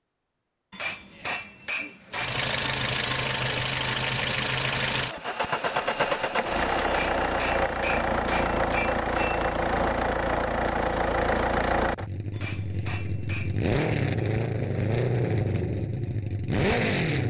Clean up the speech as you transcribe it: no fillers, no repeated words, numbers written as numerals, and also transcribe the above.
(no speech)